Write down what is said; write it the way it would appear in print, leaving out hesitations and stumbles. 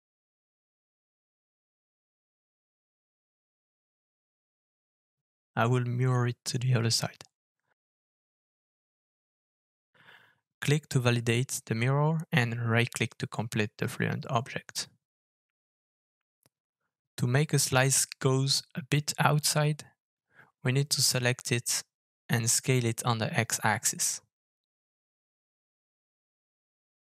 I will mirror it to the other side. Click to validate the mirror and right-click to complete the Fluent object. To make a slice goes a bit outside, we need to select it and scale it on the x-axis.